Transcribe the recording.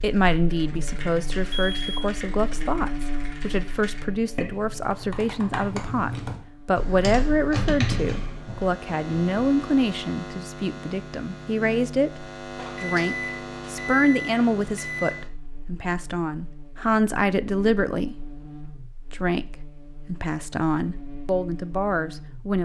It might indeed be supposed to refer to the course of Gluck's thoughts, which had first produced the dwarf's observations out of the pot, but whatever it referred to, Gluck had no inclination to dispute the dictum. He raised it, drank, spurned the animal with his foot, and passed on. Hans eyed it deliberately, drank, and passed on. Rolled into bars when